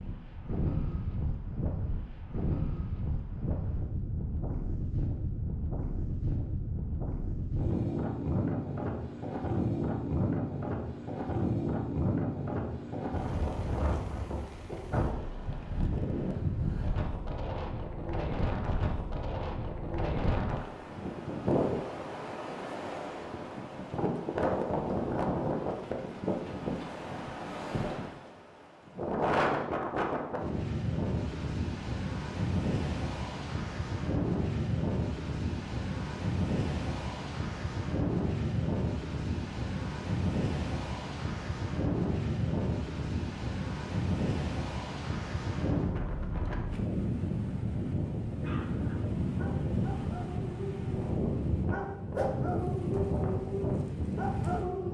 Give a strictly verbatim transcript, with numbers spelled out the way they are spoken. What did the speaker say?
(no speech)